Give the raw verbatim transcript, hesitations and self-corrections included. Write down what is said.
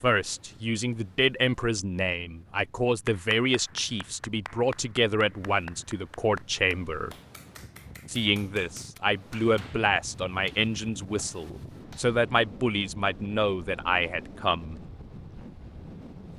First, using the dead emperor's name, I caused the various chiefs to be brought together at once to the court chamber. Seeing this, I blew a blast on my engine's whistle, so that my bullies might know that I had come.